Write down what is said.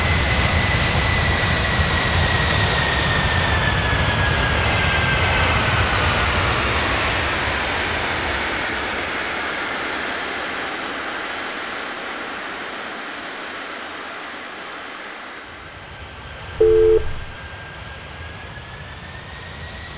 (no speech)